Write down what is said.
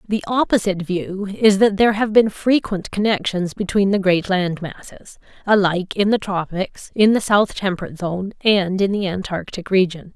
The opposite view is that there have been frequent connections between the great land masses, alike in the tropics, in the South Temperate Zone, and in the Antarctic region.